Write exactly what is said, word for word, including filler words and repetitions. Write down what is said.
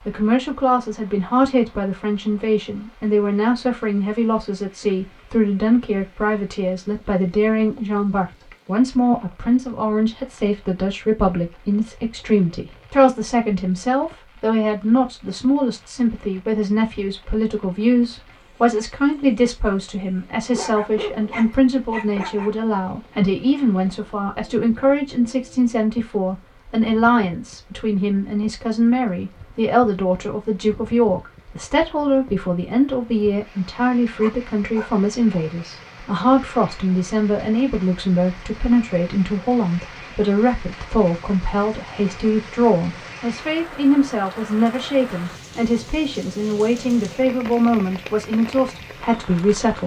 The commercial classes had been hard hit by the French invasion, and they were now suffering heavy losses at sea through the Dunkirk privateers led by the daring Jean Bart. Once more a Prince of Orange had saved the Dutch Republic in its extremity. Charles the Second himself, though he had not the smallest sympathy with his nephew's political views, was as kindly disposed to him as his selfish and unprincipled nature would allow, and he even went so far as to encourage in sixteen seventy-four an alliance between him and his cousin Mary, the elder daughter of the Duke of York. The stadtholder, before the end of the year, entirely freed the country from its invaders. A hard frost in December enabled Luxembourg to penetrate into Holland, but a rapid thaw compelled a hasty withdrawal. His faith in himself was never shaken, and his patience in awaiting the favourable moment was inexhaustible. Had to be resettled.